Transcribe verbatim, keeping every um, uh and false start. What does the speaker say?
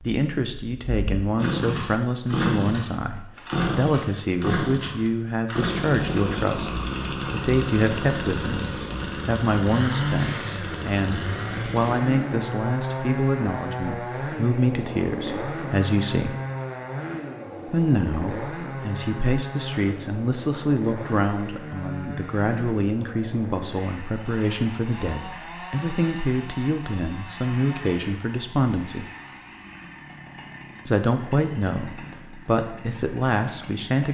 The interest you take in one so friendless and forlorn as I, the delicacy with which you have discharged your trust, the faith you have kept with me, have my warmest thanks, and, while I make this last feeble acknowledgment, move me to tears, as you see. And now, as he paced the streets and listlessly looked round on the gradually increasing bustle and preparation for the day, everything appeared to yield to him some new occasion for despondency. I don't quite know, but if it lasts we shan't